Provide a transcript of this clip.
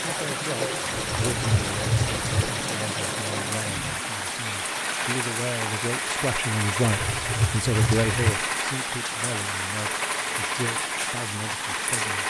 He was aware of a great splashing on his right, and sort of grey hair, sink its belly in the mud, his throat spasmodically struggling.